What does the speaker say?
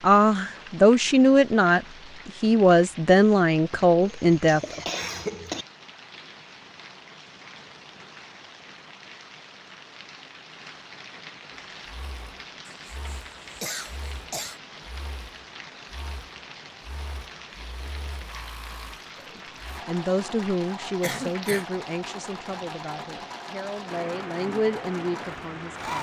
Though she knew it not, he was then lying cold in death. And those to whom she was so dear grew anxious and troubled about him. Harold lay languid and weak upon his couch.